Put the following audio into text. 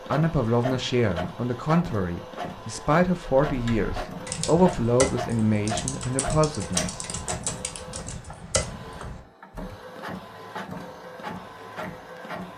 Anna Pavlovna Scherer, on the contrary, despite her 40 years, overflowed with animation and impulsiveness.